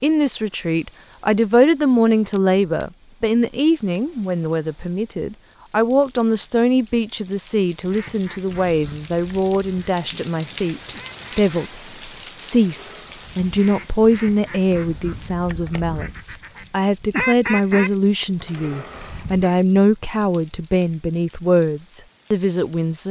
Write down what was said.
In this retreat, I devoted the morning to labour, but in the evening, when the weather permitted, I walked on the stony beach of the sea to listen to the waves as they roared and dashed at my feet. Devil, cease, and do not poison the air with these sounds of malice. I have declared my resolution to you, and I am no coward to bend beneath words. To visit Windsor,